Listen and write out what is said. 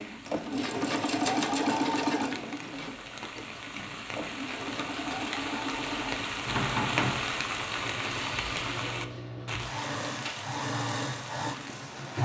(no speech)